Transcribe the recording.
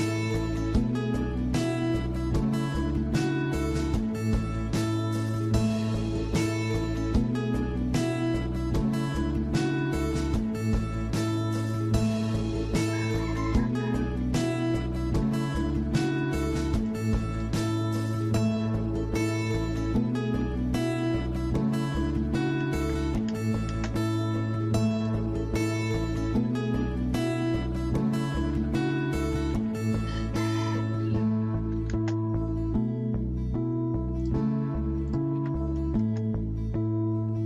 (no speech)